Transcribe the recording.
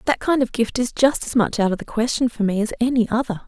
That kind of gift is just as much out of the question for me as any other.